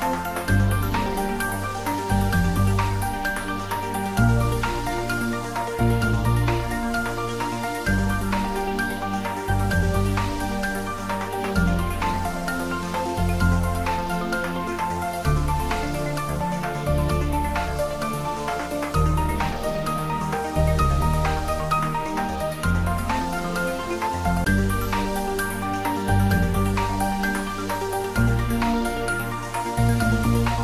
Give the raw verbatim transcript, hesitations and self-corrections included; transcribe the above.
(no speech)